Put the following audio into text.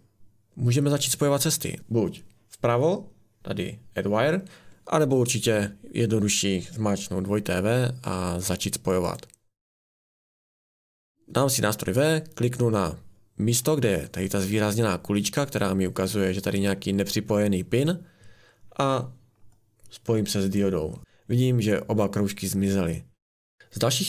Můžeme začít spojovat cesty. Buď vpravo, tady add wire, anebo určitě jednodušší zmáčknout 2TV a začít spojovat. Dám si nástroj V, kliknu na místo, kde je tady ta zvýrazněná kulička, která mi ukazuje, že tady je nějaký nepřipojený pin a spojím se s diodou. Vidím, že oba kroužky zmizely. Z dalších